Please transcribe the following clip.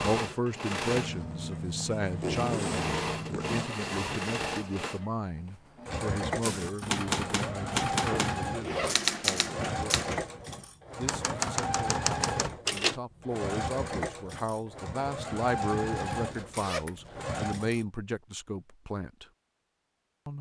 All the first impressions of his sad childhood were intimately connected with the mine, where his mother, who was obliged to earn the living, always worked. This on the top floors of which were housed the vast library of record files in the main projectoscope plant.